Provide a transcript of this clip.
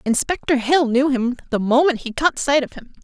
Inspector Hill knew him the moment he caught sight of him.